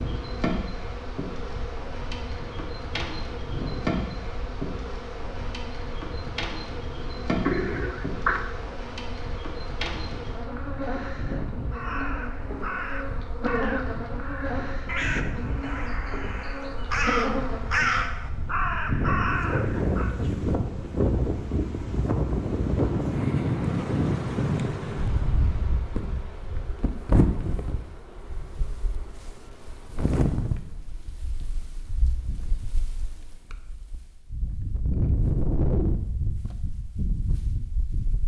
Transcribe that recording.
(no speech)